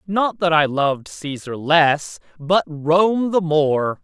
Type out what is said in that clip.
Not that I loved Caesar less, but Rome the more.